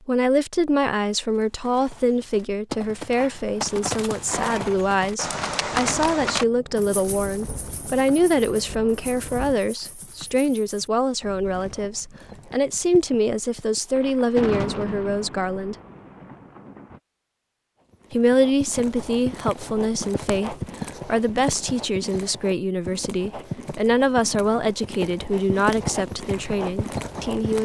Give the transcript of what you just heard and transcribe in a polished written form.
When I lifted my eyes from her tall, thin figure to her fair face and somewhat sad blue eyes, I saw that she looked a little worn, but I knew that it was from care for others, strangers as well as her own relatives, and it seemed to me as if those 30 loving years were her rose garland. Humility, sympathy, helpfulness, and faith are the best teachers in this great university, and none of us are well educated who do not accept their training.